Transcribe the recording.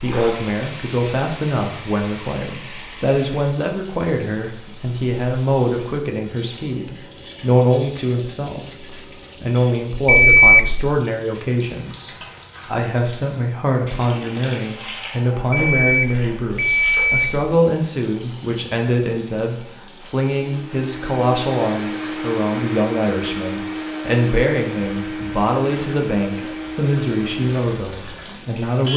The old mare could go fast enough when required, that is when Zeb required her; and he had a mode of quickening her speed, known only to himself, and only employed upon extraordinary occasions. "I have set my heart upon your marrying, and upon your marrying Mary Bruce." A struggle ensued, which ended in Zeb flinging his colossal arms around the young Irishman, and bearing him bodily to the bank. "The misery she knows of, and not a whit